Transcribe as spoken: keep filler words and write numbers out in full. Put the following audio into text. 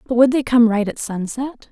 But would they come right at sunset?